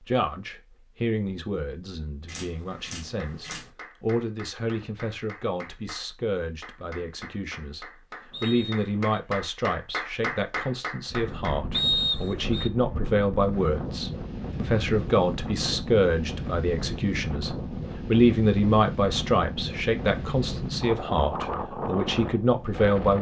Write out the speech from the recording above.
judge, hearing these words and being much incensed, ordered this holy confessor of God to be scourged by the executioners, believing that he might by stripes shake that constancy of heart on which he could not prevail by words. Confessor of God to be scourged by the executioners, believing that he might by stripes shake that constancy of heart on which he could not prevail by